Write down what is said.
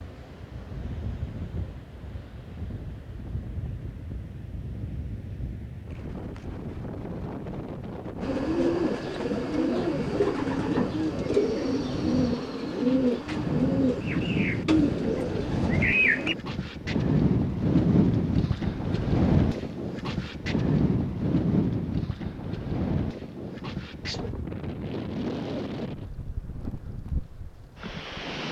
(no speech)